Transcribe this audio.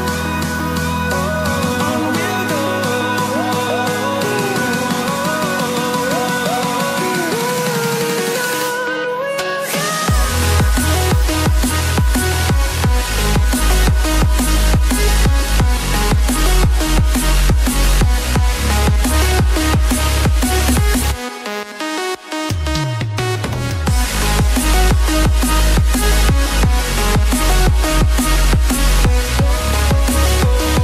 (no speech)